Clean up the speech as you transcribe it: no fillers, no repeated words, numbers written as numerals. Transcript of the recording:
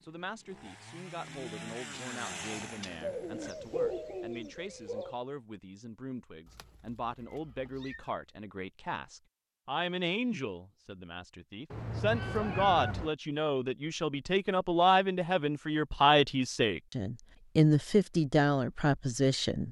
So the master thief soon got hold of an old worn-out blade of a mare and set to work, and made traces and collar of withies and broom twigs, and bought an old beggarly cart and a great cask. "I am an angel," said the master thief, "sent from God to let you know that you shall be taken up alive into heaven for your piety's sake." In the $50 proposition,